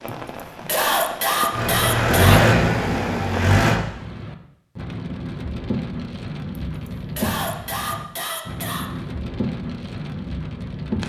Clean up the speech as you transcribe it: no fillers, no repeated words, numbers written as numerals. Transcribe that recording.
(no speech)